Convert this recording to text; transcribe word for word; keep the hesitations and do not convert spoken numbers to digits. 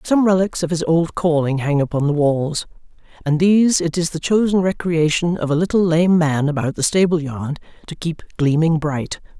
Some relics of his old calling hang upon the walls, and these it is the chosen recreation of a little lame man about the stable-yard to keep gleaming bright